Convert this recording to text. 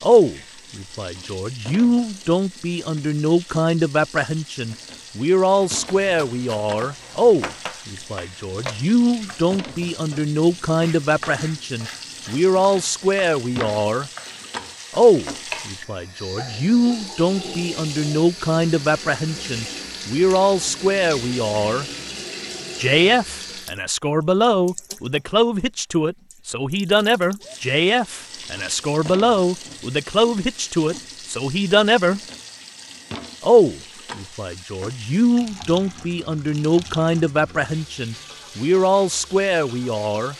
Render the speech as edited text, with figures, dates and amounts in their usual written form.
"Oh," replied George, "you don't be under no kind of apprehension. We're all square, we are." "Oh," replied George, "you don't be under no kind of apprehension. We're all square, we are." "Oh," replied George, "you don't be under no kind of apprehension. We're all square, we are." JF, and a score below, with a clove hitch to it, so he done ever. JF, and a score below, with a clove hitch to it, so he done ever. "Oh," replied George, "you don't be under no kind of apprehension. We're all square, we are."